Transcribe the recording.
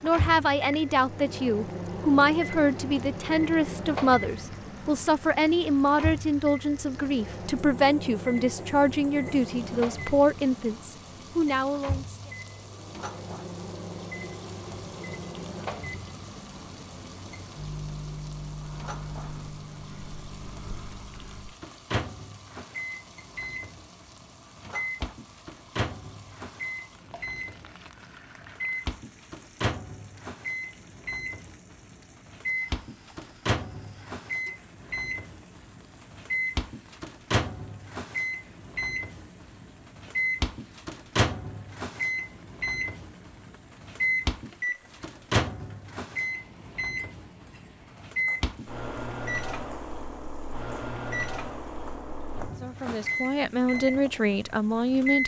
Nor have I any doubt that you, whom I have heard to be the tenderest of mothers, will suffer any immoderate indulgence of grief to prevent you from discharging your duty to those poor infants who now alone stand. From this quiet mountain retreat, a monument